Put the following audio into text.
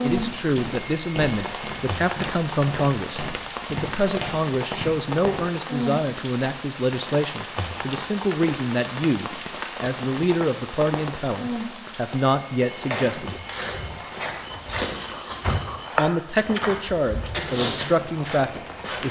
It is true that this amendment would have to come from Congress, but the present Congress shows no earnest desire to enact this legislation for the simple reason that you, as the leader of the party in power, have not yet suggested it. On the technical charge of obstructing traffic,